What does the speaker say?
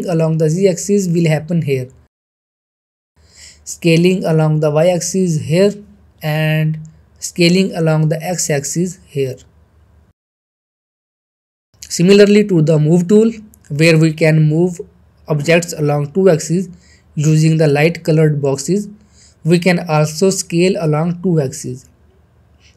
along the z-axis will happen here. Scaling along the y-axis here and scaling along the x-axis here. Similarly to the move tool, where we can move objects along two axes using the light colored boxes, we can also scale along two axes.